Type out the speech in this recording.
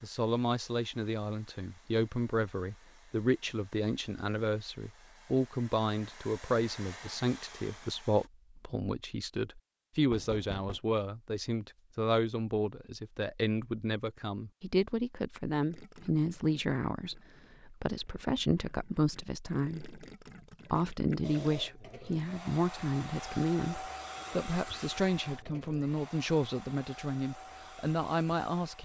The solemn isolation of the island tomb, the open breviary, the ritual of the ancient anniversary, all combined to appraise him of the sanctity of the spot upon which he stood. Few as those hours were, they seemed to those on board as if their end would never come. He did what he could for them in his leisure hours, but his profession took up most of his time. Often did he wish he had more time at his command. That perhaps the stranger had come from the northern shores of the Mediterranean, and that I might ask